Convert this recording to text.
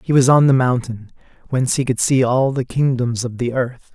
He was on the mountain, whence he could see all the kingdoms of the earth.